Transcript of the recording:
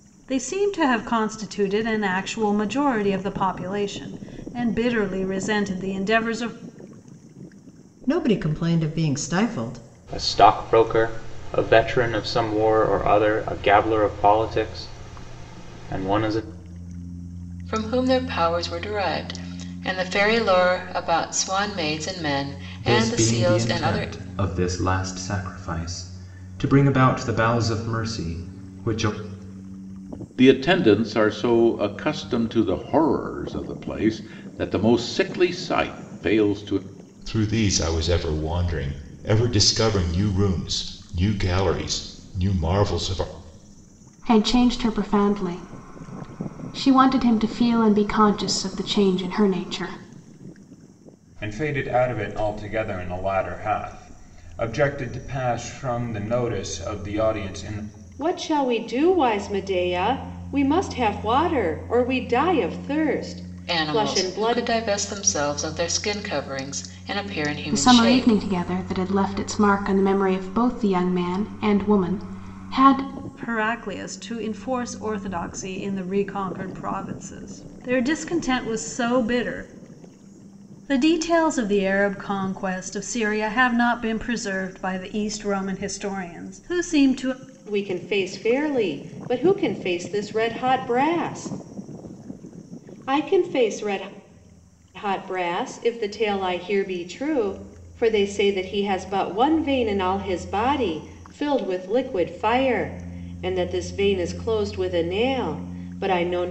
They seem to have constituted an actual majority of the population, and bitterly resented the endeavors of... Nobody complained of being stifled. A stockbroker, a veteran of some war or other, a gabbler of politics, and one as a... from whom their powers were derived, and the fairy lore about swan maids and men, and the seals and other... of this last sacrifice, to bring about the bowels of mercy, which... The attendants are so accustomed to the horrors of the place that the most sickly sight fails to... Through these I was ever wandering, ever discovering new rooms, new galleries, new marvels of art. Had changed her profoundly. She wanted him to feel and be conscious of the change in her nature. And faded out of it altogether in the latter half. Objected to pass from the notice of the audience in... What shall we do, wise Medea? We must have water, or we die of thirst. Animals flesh and blood could divest themselves of their skin coverings and appear in human shape. The summer evening together that had left its mark on the memory of both the young man and woman had... Heraclius to enforce orthodoxy in the reconquered provinces. Their discontent was so bitter. The details of the Arab conquest of Syria have not been preserved by the East Roman historians, who seem to... We can face fairly, but who can face this red-hot brass? I can face red-hot brass, if the tale I hear be true, for they say that he has but one vein in all his body, filled with liquid fire, and that this vein is closed with a nail, but I know